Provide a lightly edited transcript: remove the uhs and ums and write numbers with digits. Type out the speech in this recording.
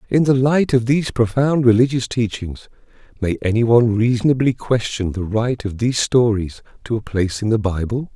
In the light of these profound religious teachings, may anyone reasonably question the right of these stories to a place in the Bible?